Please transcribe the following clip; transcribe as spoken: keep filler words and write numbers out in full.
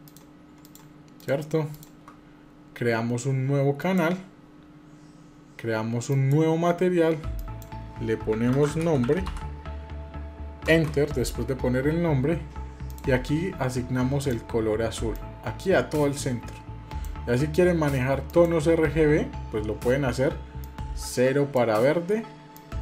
¿cierto? Creamos un nuevo canal, creamos un nuevo material, le ponemos nombre, enter después de poner el nombre, y aquí asignamos el color azul, aquí a todo el centro. Ya si quieren manejar tonos R G B, pues lo pueden hacer, cero para verde,